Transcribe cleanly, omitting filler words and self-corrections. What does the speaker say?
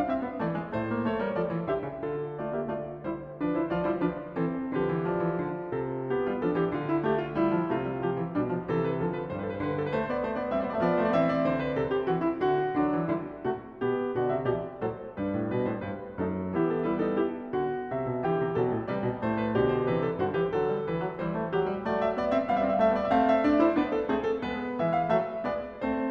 (no speech)